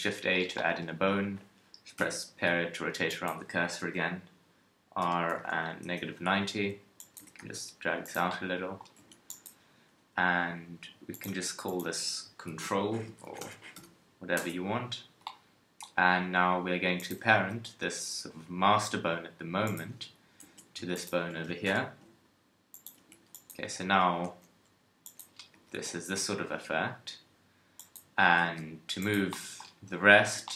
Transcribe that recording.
Shift A to add in a bone, press pair to rotate around the cursor again, R and -90, just drag this out a little, and we can just call this control or whatever you want. And now we're going to parent this sort of master bone at the moment to this bone over here. Okay, so now this is this sort of effect, and to move the rest